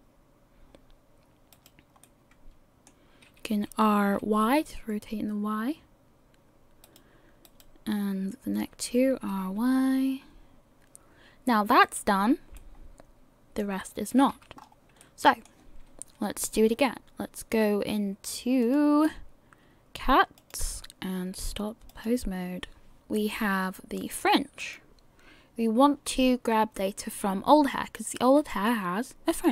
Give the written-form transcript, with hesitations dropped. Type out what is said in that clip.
Again, R wide, rotate in the Y. And the next two are Y. Now that's done. The rest is not. So, let's do it again. Let's go into cats and stop pose mode. We have the fringe. We want to grab data from old hair because the old hair has a fringe.